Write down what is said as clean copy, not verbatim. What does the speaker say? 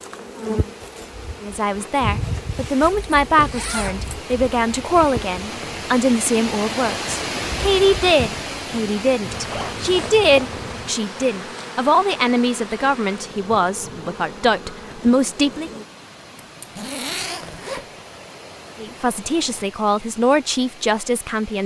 As I was there, but the moment my back was turned, they began to quarrel again, and in the same old words. Katie did. Katie didn't. She did. She didn't. Of all the enemies of the government, he was, without doubt, the most deeply, facetiously called his Lord Chief Justice Campion.